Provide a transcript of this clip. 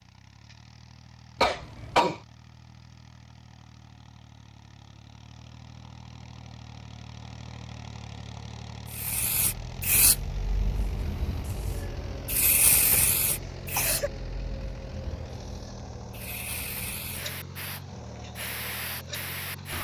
(no speech)